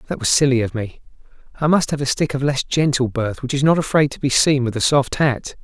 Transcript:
That was silly of me. I must have a stick of less gentle birth which is not afraid to be seen with a soft hat.